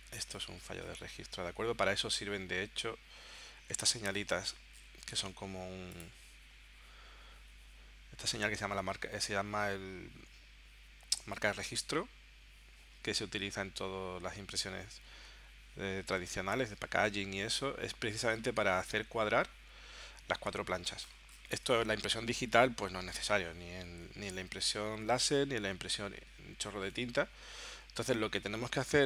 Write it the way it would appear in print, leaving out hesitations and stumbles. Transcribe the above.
Esto es un fallo de registro, ¿de acuerdo? Para eso sirven, de hecho, estas señalitas que son como esta señal que se llama marca de registro, que se utiliza en todas las impresiones tradicionales de packaging y eso, es precisamente para hacer cuadrar las 4 planchas. Esto en la impresión digital pues no es necesario, ni en la impresión láser, ni en la impresión chorro de tinta. Entonces lo que tenemos que hacer